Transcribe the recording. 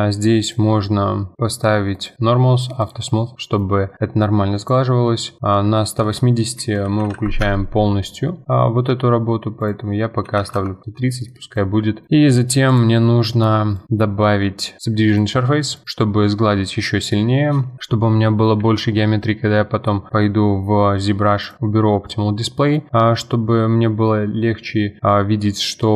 Здесь можно поставить Normals, Auto-Smooth, чтобы это нормально сглаживалось. На 180 мы выключаем полностью вот эту работу, поэтому я пока оставлю 30, пускай будет. И затем мне нужно добавить Subdivision Surface, чтобы сгладить еще сильнее, чтобы у меня было больше геометрии, когда я потом пойду в ZBrush, уберу Optimal Display, чтобы мне было легче видеть, что